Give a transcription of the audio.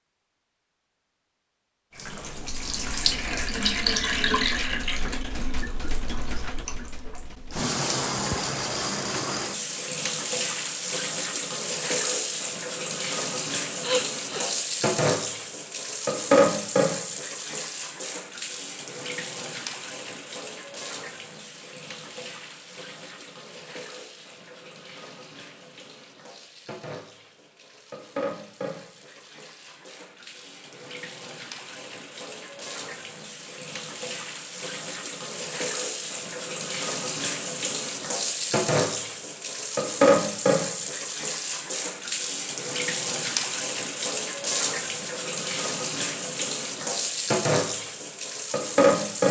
(no speech)